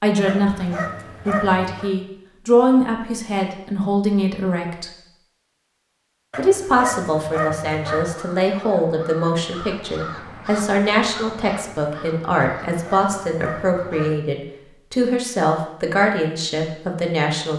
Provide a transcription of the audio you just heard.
"I dread nothing," replied he, drawing up his head and holding it erect. It is possible for Los Angeles to lay hold of the motion picture as our national textbook in art as Boston appropriated to herself the guardianship of the national